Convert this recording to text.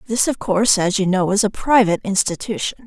This, of course, as you know, is a private institution.